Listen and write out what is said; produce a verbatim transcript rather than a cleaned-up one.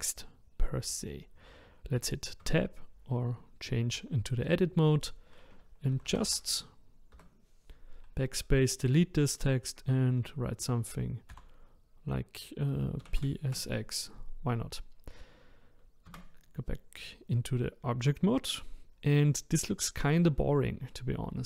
text per se. Let's hit tab or change into the edit mode and just backspace, delete this text and write something like uh, P S X. Why not? Go back into the object mode, and this looks kind of boring, to be honest.